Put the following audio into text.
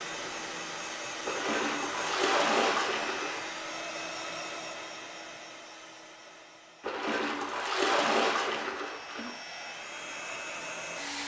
(no speech)